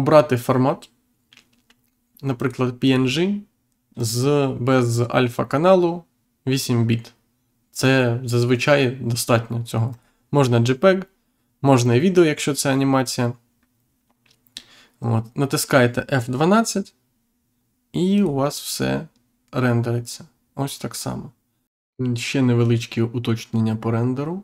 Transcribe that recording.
Обрати формат, наприклад, PNG без альфа-каналу 8 біт. Це зазвичай достатньо цього. Можна JPEG, можна і відео, якщо це анімація. От. Натискаєте F12 і у вас все рендериться. Ось так само. Ще невеличкі уточнення по рендеру.